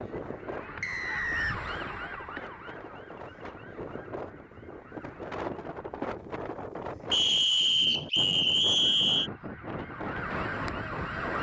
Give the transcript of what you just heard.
(no speech)